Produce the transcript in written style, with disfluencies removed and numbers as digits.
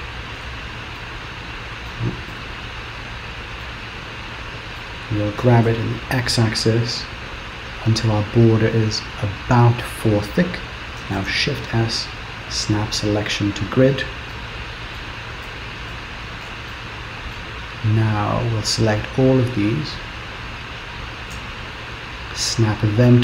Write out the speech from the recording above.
We'll grab it in the x-axis until our border is about 4 thick. Now Shift S, snap selection to grid. Now we'll select all of these, snap them